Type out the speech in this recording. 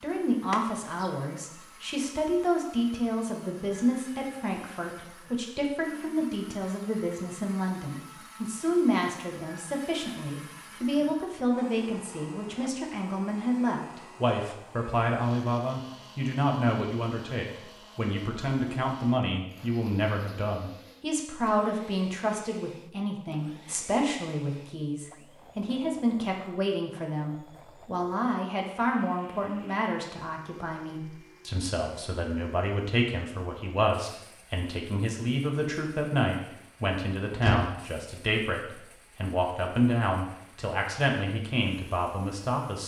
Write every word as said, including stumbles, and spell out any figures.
During the office hours, she studied those details of the business at Frankfurt which differed from the details of the business in London, and soon mastered them sufficiently to be able to fill the vacancy which Mister Engelman had left. Wife, replied Ali Baba, you do not know what you undertake. When you pretend to count the money, you will never have done. He is proud of being trusted with anything, especially with keys, and he has been kept waiting for them, while I had far more important matters to occupy me. Himself, so that nobody would take him for what he was, and taking his leave of the troop that night, went into the town just at daybreak, and walked up and down till accidentally he came to Baba Mustapha's